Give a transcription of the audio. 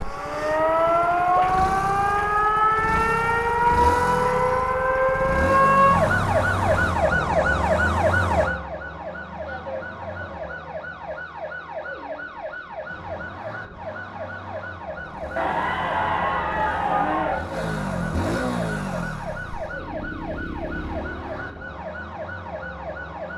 (no speech)